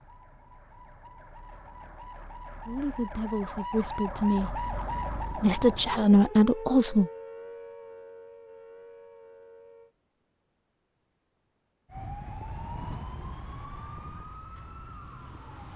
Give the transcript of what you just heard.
Only the devils have whispered to me, Mr. Challoner and Oswald.